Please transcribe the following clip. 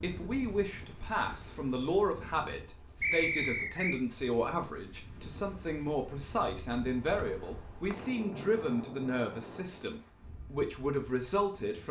If we wish to pass from the law of habit, stated as a tendency or average, to something more precise and invariable, we seem driven to the nervous system, which would have resulted from